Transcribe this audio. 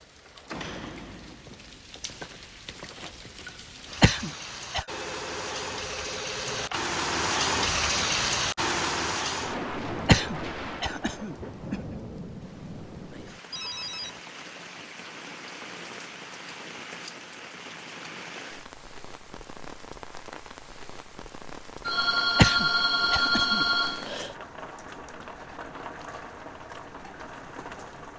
(no speech)